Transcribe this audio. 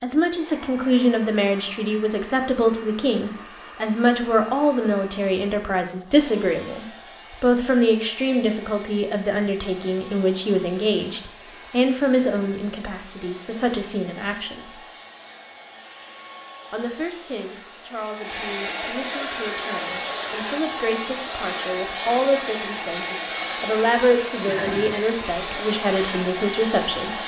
As much as the conclusion of the marriage treaty was acceptable to the king, as much were all the military enterprises disagreeable, both from the extreme difficulty of the undertaking in which he was engaged, and from his own incapacity for such a scene of action. On the first hint Charles obtained permission to return, and Philip graced his departure with all the circumstances of elaborate civility and respect which had attended his reception.